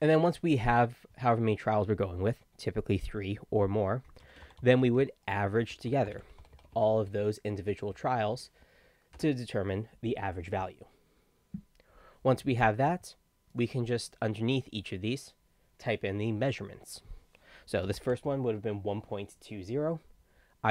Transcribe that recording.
And then once we have however many trials we're going with, typically 3 or more, then we would average together all of those individual trials to determine the average value. Once we have that, we can just, underneath each of these, type in the measurements. So this first one would have been 1.20.